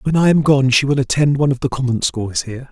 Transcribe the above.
When I am gone, she will attend one of the convent schools here.